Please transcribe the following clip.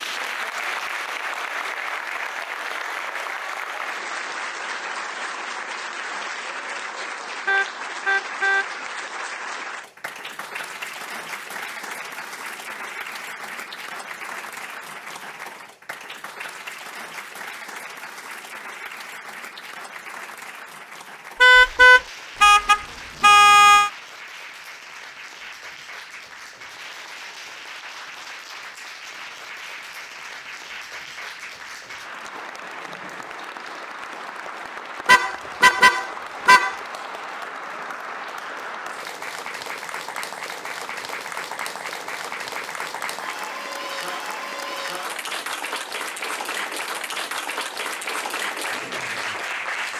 (no speech)